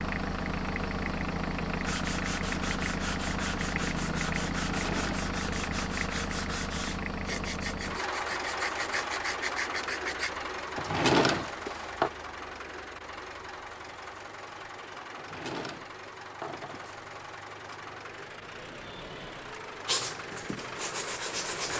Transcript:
(no speech)